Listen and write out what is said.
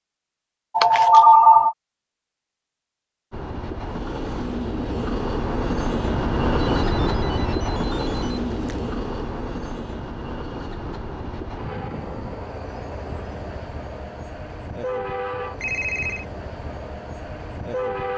Mhm. Mhm.